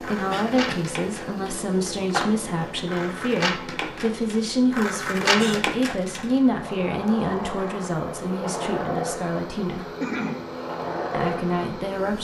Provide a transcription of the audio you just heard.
In all other cases, unless some strange mishap should interfere, the physician who is familiar with Apis need not fear any untoward results in his treatment of scarlatina. Aconite, the eruption